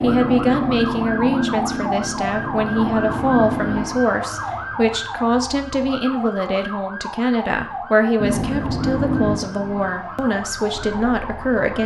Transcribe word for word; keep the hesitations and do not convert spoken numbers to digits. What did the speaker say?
He had begun making arrangements for this step when he had a fall from his horse, which caused him to be invalided home to Canada, where he was kept till the close of the war, a bonus which did not occur again.